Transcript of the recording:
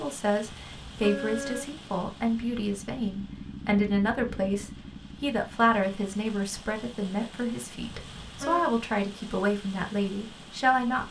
Bible says, "Favor is deceitful, and beauty is vain." And in another place, "He that flattereth his neighbor spreadeth a net for his feet." So I will try to keep away from that lady. Shall I not?